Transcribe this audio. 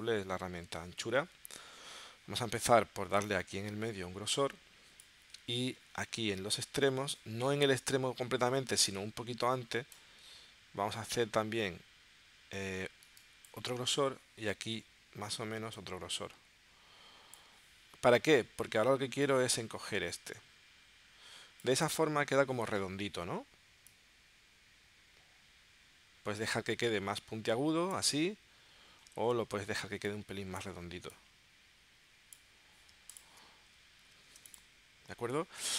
es la herramienta anchura. Vamos a empezar por darle aquí en el medio un grosor y aquí en los extremos, no en el extremo completamente, sino un poquito antes, vamos a hacer también otro grosor y aquí más o menos otro grosor. ¿Para qué? Porque ahora lo que quiero es encoger este. De esa forma queda como redondito, ¿no? Puedes dejar que quede más puntiagudo, así, o lo puedes dejar que quede un pelín más redondito. ¿De acuerdo?